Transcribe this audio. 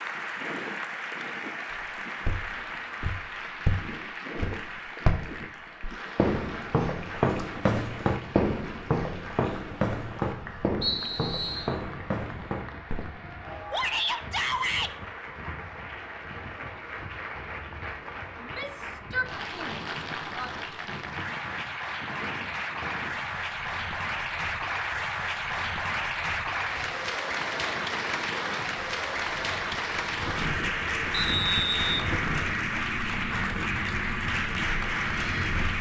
(no speech)